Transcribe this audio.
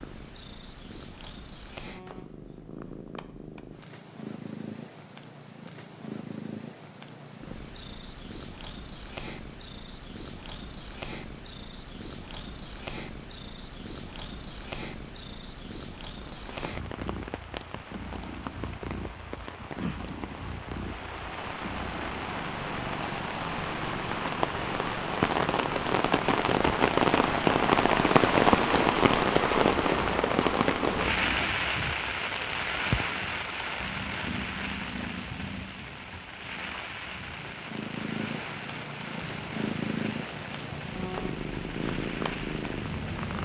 (no speech)